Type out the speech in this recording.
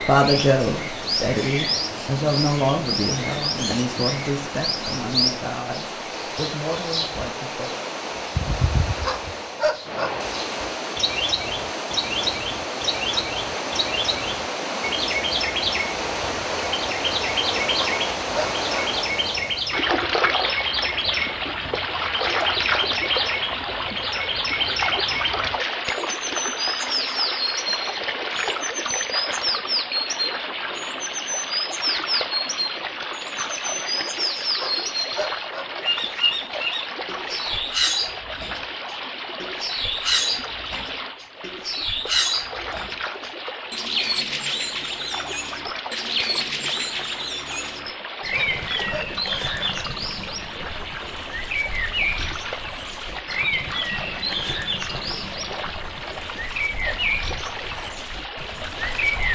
Father Job said he shall no longer be held, and then he sort of respects among the gods. With mortals like the first.